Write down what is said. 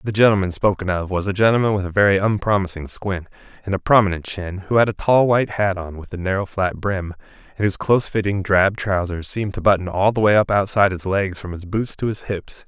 The gentleman spoken of was a gentleman with a very unpromising squint and a prominent chin, who had a tall white hat on with a narrow flat brim, and whose close-fitting drab trousers seemed to button all the way up outside his legs from his boots to his hips.